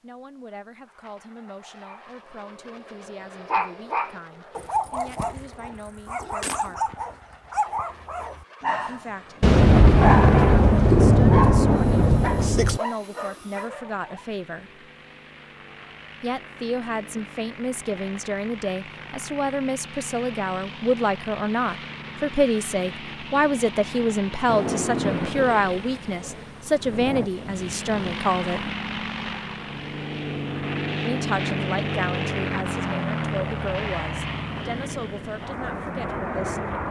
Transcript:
No one would ever have called him emotional or prone to enthusiasm of a weak kind, and yet he was by no means hard of heart. In fact, he stood with a sword in his hand, and Oglethorpe never forgot a favor. Yet Theo had some faint misgivings during the day as to whether Miss Priscilla Gower would like her or not. For pity's sake, why was it that he was impelled to such a puerile weakness, such a vanity, as he sternly called it? Any touch of light gallantry as his manner toward the girl was, Dennis Oglethorpe did not forget her this night.